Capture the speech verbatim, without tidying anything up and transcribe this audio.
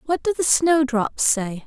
What do the snowdrops say?